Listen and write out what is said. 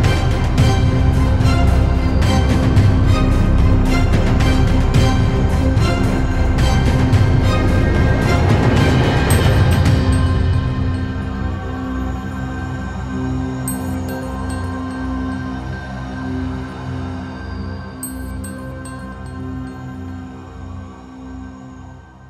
(no speech)